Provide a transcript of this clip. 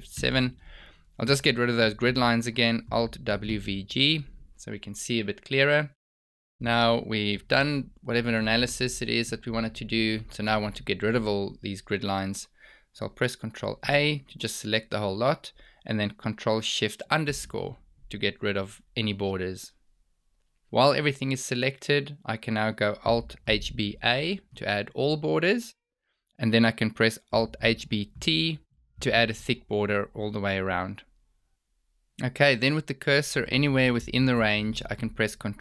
F7. I'll just get rid of those grid lines again, Alt WVG, so we can see a bit clearer. Now we've done whatever analysis it is that we wanted to do. So now I want to get rid of all these grid lines. So I'll press Ctrl A to just select the whole lot, and then Ctrl Shift _ to get rid of any borders. While everything is selected, I can now go Alt HBA to add all borders, and then I can press Alt HBT to add a thick border all the way around. Okay, then with the cursor anywhere within the range, I can press Ctrl